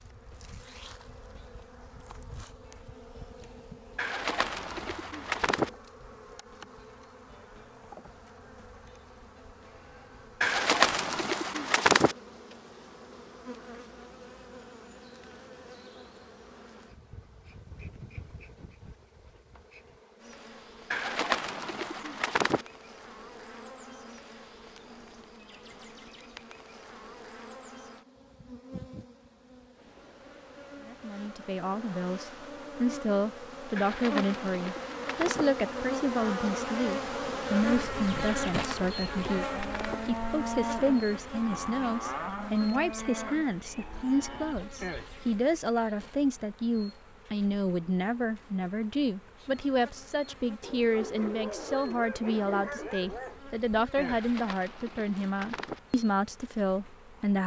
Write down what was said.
To pay all the bills, and still, the doctor wouldn't hurry. Just look at Percival Beastly, the most indecent sort of dude. He pokes his fingers in his nose and wipes his hands in his clothes. He does a lot of things that you, I know, would never do. But he wept such big tears and begged so hard to be allowed to stay that the doctor hadn't the heart to turn him out. His mouth to fill, and the